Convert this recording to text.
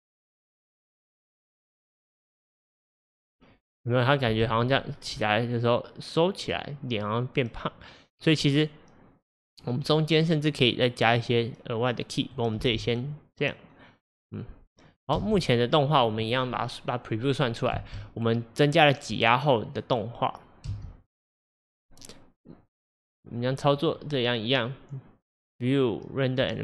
有没有？他感觉好像这样起来的时候收起来，脸好像变胖，所以其实我们中间甚至可以再加一些额外的 key， 我们这里先这样，好，目前的动画我们一样把 preview 算出来，我们增加了挤压后的动画，我们将操作这样一样 ，view render and